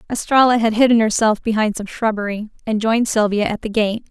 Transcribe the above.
Estrella had hidden herself behind some shrubbery and joined Sylvia at the gate.